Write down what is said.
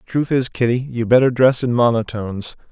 Truth is, Kitty, you better dress in monotones.